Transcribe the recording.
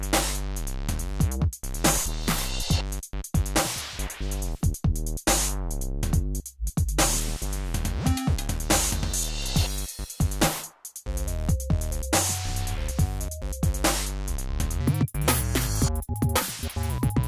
(no speech)